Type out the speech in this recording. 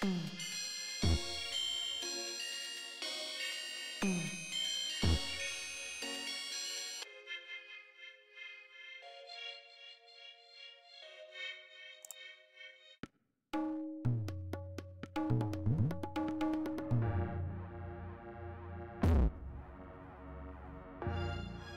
(no speech)